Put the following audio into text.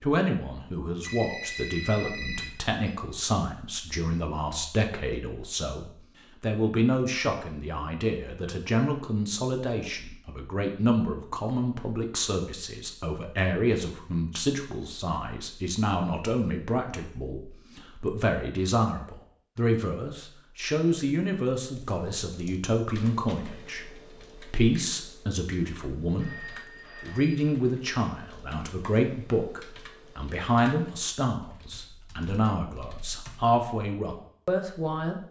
To anyone who has watched the development of technical science during the last decade or so, there will be no shock in the idea that a general consolidation of a great number of common public services over areas of considerable size is now not only practicable, but very desirable. The reverse shows the universal goddess of the utopian coinage, peace as a beautiful woman, reading with a child out of a great book, and behind them are stars and an hourglass halfway run. Worthwhile